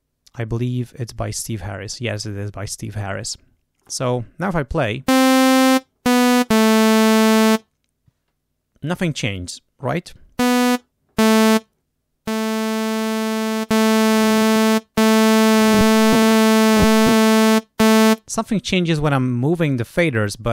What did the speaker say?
I believe it's by Steve Harris. Yes, it is by Steve Harris. So now if I play, nothing changed, right? Something changes when I'm moving the faders, but